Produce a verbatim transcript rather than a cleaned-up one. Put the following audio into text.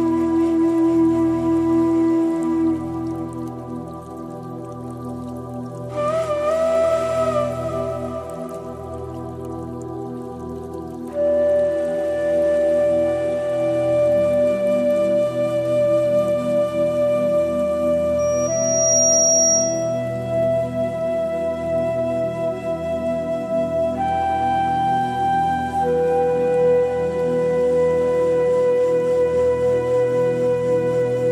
(no speech)